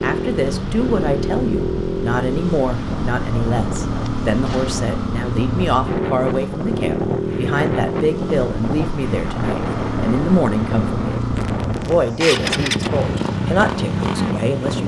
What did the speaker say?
After this, do what I tell you. Not any more, not any less." Then the horse said, "Now lead me off far away from the camp, behind that big hill, and leave me there tonight, and in the morning come for me." The boy did as he was told. "I cannot take Goose away unless you